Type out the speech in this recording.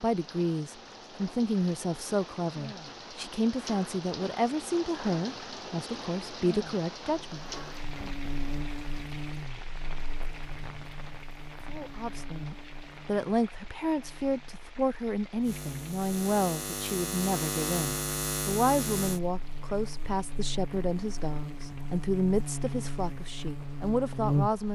By degrees, from thinking herself so clever, she came to fancy that whatever seemed to her must, of course, be the correct judgment. So obstinate that at length her parents feared to thwart her in anything, knowing well that she would never give in. The wise woman walked close past the shepherd and his dogs, and through the midst of his flock of sheep, and would have thought Rosamond